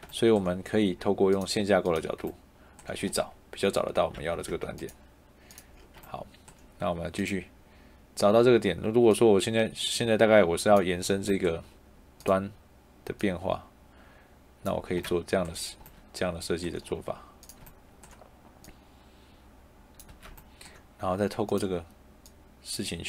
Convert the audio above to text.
所以我们可以透过用线架构的角度来去找，比较找得到我们要的这个短点。好，那我们继续找到这个点。如果说我现在大概我是要延伸这个端的变化，那我可以做这样的设计的做法，然后再透过这个事情